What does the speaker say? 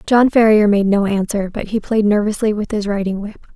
John Ferrier made no answer, but he played nervously with his riding whip.